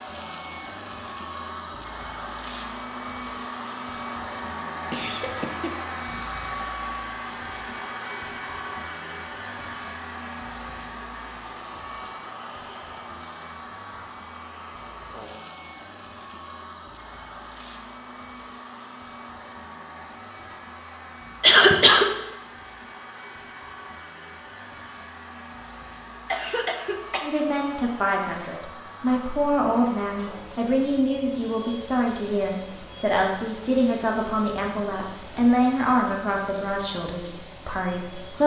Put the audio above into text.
Men to 500. My poor old mammy, I bring you news you will be sorry to hear," said Elsie, seating herself upon the ample lap, and laying her arm across the broad shoulders, parted, close